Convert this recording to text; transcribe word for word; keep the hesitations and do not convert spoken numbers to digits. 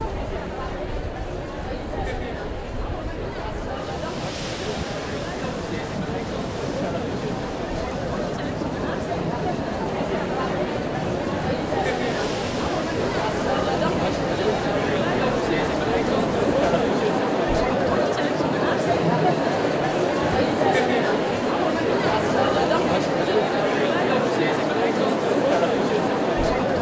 (no speech)